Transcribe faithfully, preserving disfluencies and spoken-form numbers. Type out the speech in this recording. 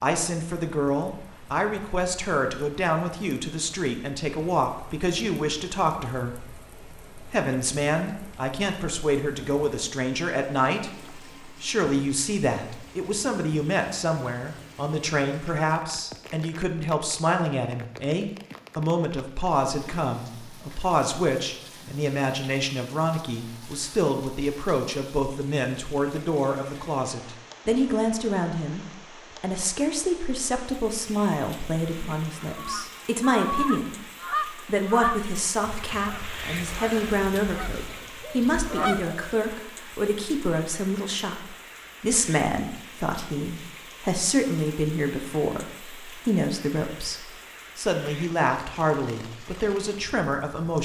I sent for the girl. I request her to go down with you to the street and take a walk, because you wish to talk to her. Heavens, man, I can't persuade her to go with a stranger at night. Surely you see that. It was somebody you met somewhere, on the train perhaps, and you couldn't help smiling at him, eh? A moment of pause had come, a pause which, in the imagination of Röneke, was filled with the approach of both the men toward the door of the closet. Then he glanced around him, and a scarcely perceptible smile played upon his lips. It's my opinion that what with his soft cap and his heavy brown overcoat, he must be either a clerk or the keeper of some little shop. This man, thought he, has certainly been here before. He knows the ropes. Suddenly he laughed heartily, but there was a tremor of emotion